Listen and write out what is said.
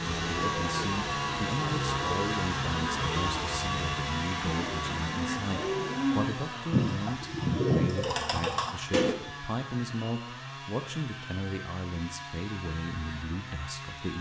Look and see. You might explore and downstairs to see what the new gold was like inside. While the doctor went and waited by the ship, a pipe in his mouth, watching the Canary Islands fade away in the blue dusk of the evening.